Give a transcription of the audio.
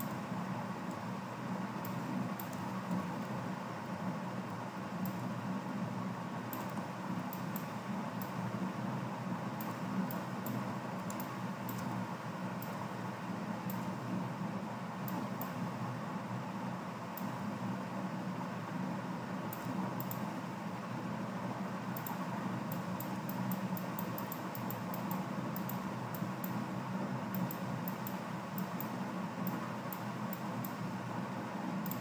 (no speech)